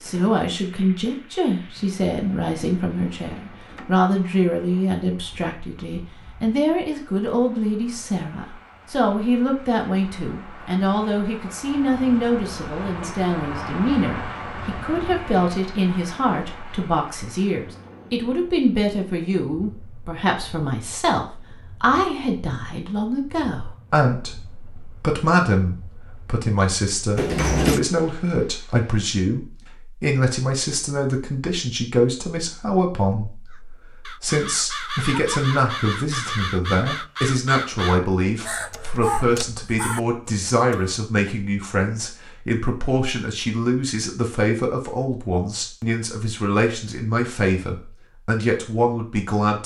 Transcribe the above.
"So I should conjecture," she said, rising from her chair, rather drearily and abstractedly, "and there is good old Lady Sarah." So he looked that way too, and although he could see nothing noticeable in Stanley's demeanor, he could have felt it in his heart to box his ears. "It would have been better for you, perhaps for myself. I had died long ago." "Aunt, but madam," put in my sister, "there is no hurt, I presume, in letting my sister know the condition she goes to Miss Howe upon, since if he gets a knack of visiting her there, it is natural, I believe, for a person to be the more desirous of making new friends in proportion as she loses the favour of old ones, opinions of his relations in my favour, and yet one would be glad